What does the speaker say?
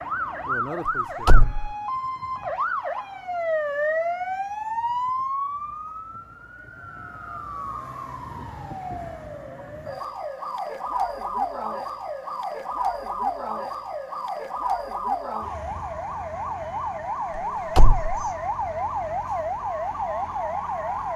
Oh, another police vehicle.